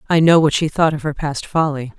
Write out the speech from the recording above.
I know what she thought of her past folly.